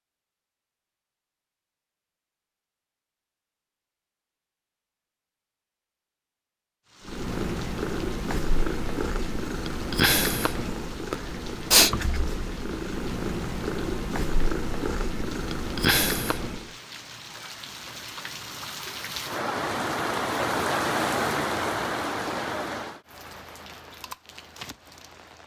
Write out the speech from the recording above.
(no speech)